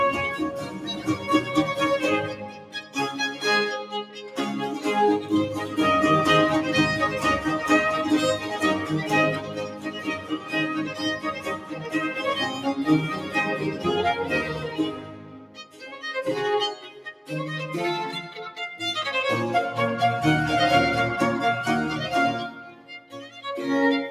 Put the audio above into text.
(no speech)